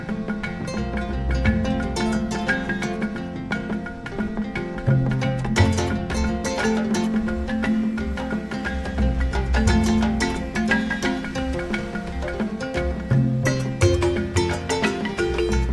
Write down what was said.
(no speech)